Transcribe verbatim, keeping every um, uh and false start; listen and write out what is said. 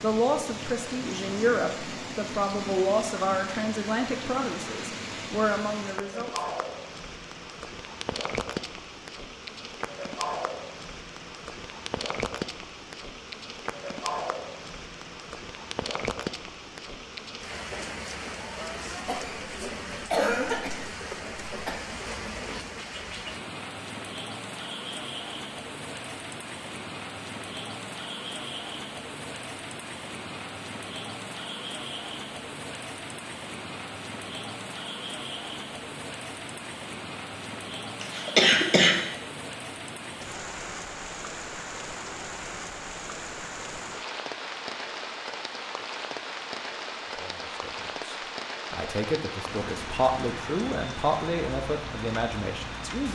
The loss of prestige in Europe, the probable loss of our transatlantic provinces, were among the results. I take it that this book is partly true and partly an effort of the imagination. It's really